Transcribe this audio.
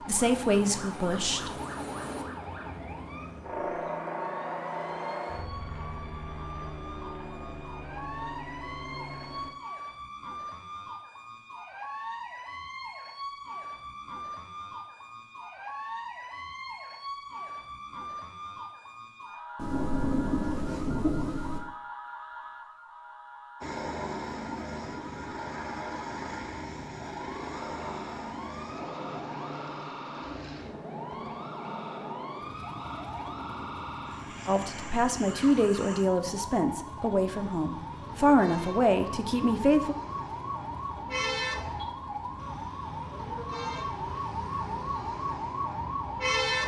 The safe ways were pushed. Opted to pass my 2 days ordeal of suspense away from home, far enough away to keep me faithful.